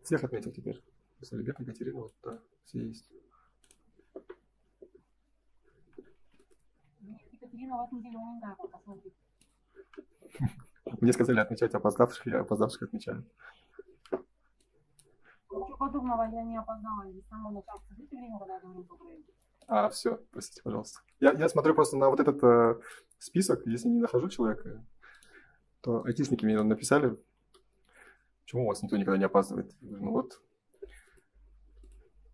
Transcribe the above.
Всех отметил теперь. Солибек, Екатерина, вот так. Все есть. Екатерина, у вас неделю умна, посмотрите. Мне сказали отмечать опоздавших, я опоздавших отмечаю. Ничего подобного, я не опоздала. Здесь самого начала. Скажите время, когда я говорю по времени. Все, простите, пожалуйста. Я смотрю просто на вот этот список. Если не нахожу человека, то айтишники мне написали, почему у вас никто никогда не опаздывает. Ну вот.